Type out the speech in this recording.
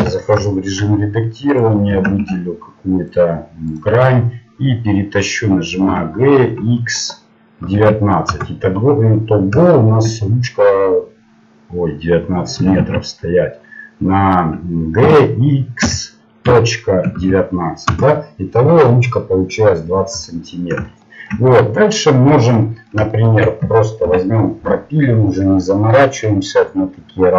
захожу в режим редактирования, выделю какую-то грань и перетащу, нажимаю GX19. И тогда у нас ручка 19 метров стоять на GX.19. Да? Итого ручка получилась 20 сантиметров. Вот. Дальше можем, например, просто возьмем, пропилим, уже не заморачиваемся на такие